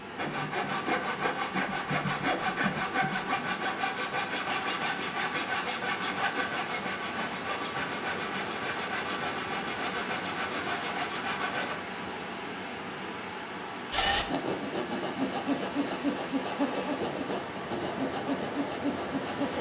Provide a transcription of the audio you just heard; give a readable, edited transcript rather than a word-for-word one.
(no speech)